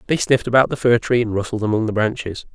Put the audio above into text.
They sniffed about the fir tree and rustled among the branches.